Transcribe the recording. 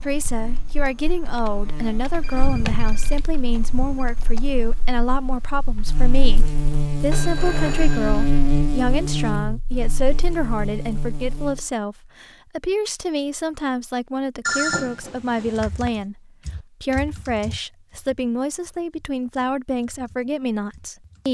Teresa, you are getting old, and another girl in the house simply means more work for you and a lot more problems for me. This simple country girl, young and strong, yet so tender-hearted and forgetful of self, appears to me sometimes like one of the clear brooks of my beloved land, pure and fresh, slipping noiselessly between flowered banks of forget-me-nots.